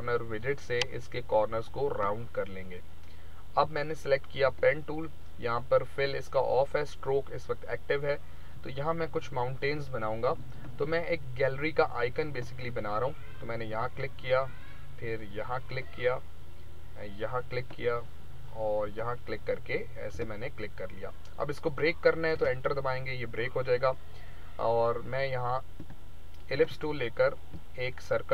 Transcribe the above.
Corner विजेट से इसके corners को राउंड कर लेंगे। अब मैंने सेलेक्ट किया पेन टूल, यहाँ पर फिल इसका ऑफ है, स्ट्रोक इस वक्त एक्टिव है। तो यहाँ मैं कुछ माउंटेन्स बनाऊंगा, तो मैं एक गैलरी का आइकन बेसिकली बना रहा हूँ। तो मैंने यहाँ क्लिक किया, फिर यहाँ क्लिक किया, यहाँ क्लिक किया और यहाँ क्लिक करके ऐसे मैंने क्लिक कर लिया। अब इसको ब्रेक करना है तो एंटर दबाएंगे, ये ब्रेक हो जाएगा। और मैं यहाँ एलिप्स टूल लेकर एक सर्कल